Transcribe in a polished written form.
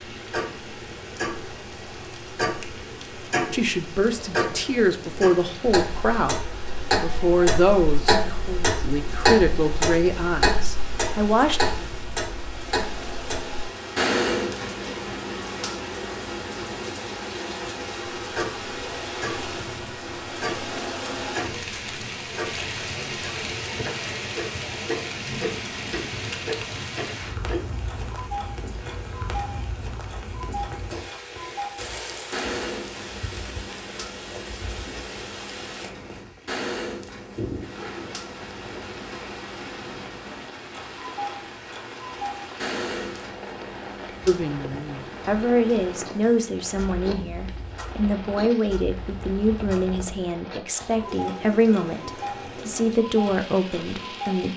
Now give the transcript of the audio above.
She should burst into tears before the whole crowd, before those coldly critical gray eyes. I watched Whoever it is knows there's someone in here, and the boy waited with the new broom in his hand, expecting every moment to see the door opened from the